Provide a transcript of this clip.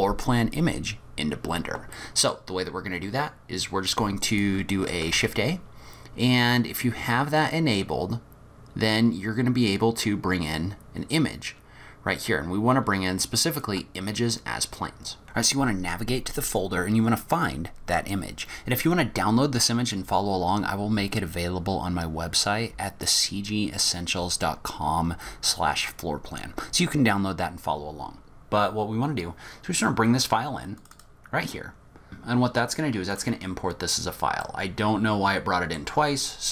floor plan image into Blender. So the way that we're going to do that is we're just going to do a Shift-A, and if you have that enabled, then you're going to be able to bring in an image right here, and we want to bring in specifically images as planes. All right, so you want to navigate to the folder and you want to find that image. And if you want to download this image and follow along, I will make it available on my website at thecgessentials.com/floorplan. So you can download that and follow along. But what we want to do is we're just going to bring this file in right here. And what that's going to do is that's going to import this as a file. I don't know why it brought it in twice.